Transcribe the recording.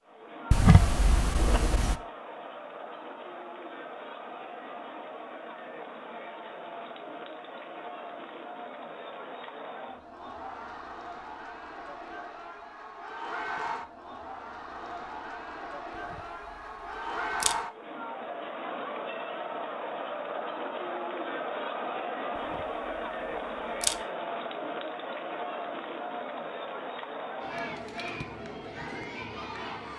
(no speech)